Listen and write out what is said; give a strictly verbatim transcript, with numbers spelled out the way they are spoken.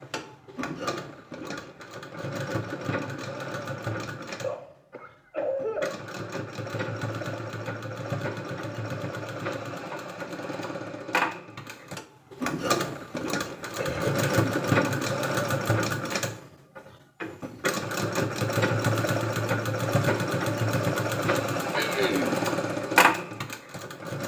(no speech)